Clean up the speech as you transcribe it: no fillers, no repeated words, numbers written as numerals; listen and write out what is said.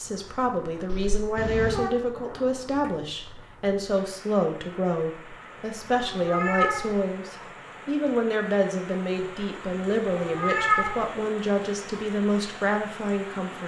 This is probably the reason why they are so difficult to establish and so slow to grow, especially on light soils, even when their beds have been made deep and liberally enriched with what one judges to be the most gratifying comfort.